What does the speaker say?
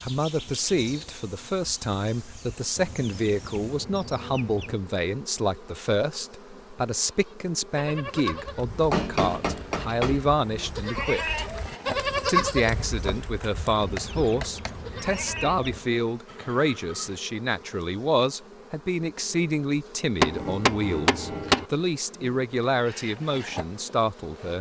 Her mother perceived for the first time that the second vehicle was not a humble conveyance like the first, but a spick-and-span gig or dog cart, highly varnished and equipped. Since the accident with her father's horse, Tess Darbyfield, courageous as she naturally was, had been exceedingly timid on wheels. The least irregularity of motion startled her.